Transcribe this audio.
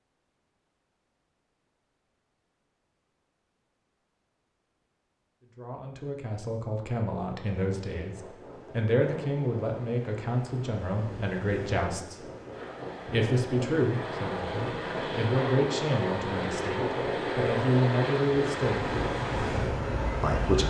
Draw unto a castle called Camelot in those days, and there the king would let make a council general and a great jousts. If this be true, said Arthur, it were a great shame not to win the state, but that he will never be restored. I put